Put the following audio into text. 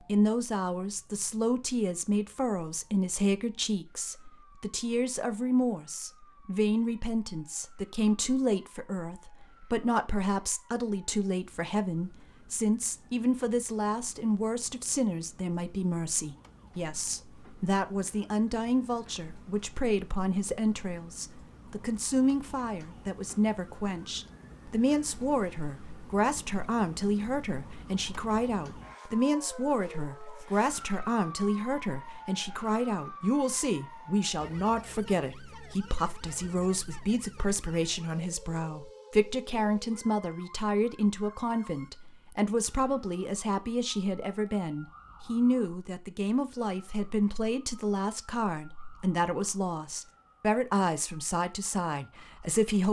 In those hours the slow tears made furrows in his haggard cheeks, the tears of remorse, vain repentance that came too late for earth, but not perhaps utterly too late for heaven, since even for this last and worst of sinners there might be mercy. Yes, that was the undying vulture which preyed upon his entrails, the consuming fire that was never quenched. The man swore at her, grasped her arm till he hurt her, and she cried out. The man swore at her, grasped her arm till he hurt her, and she cried out, "You will see, we shall not forget it." He puffed as he rose with beads of perspiration on his brow. Victor Carrington's mother retired into a convent, and was probably as happy as she had ever been. He knew that the game of life had been played to the last card, and that it was lost. Barrett eyes from side to side, as if he hoped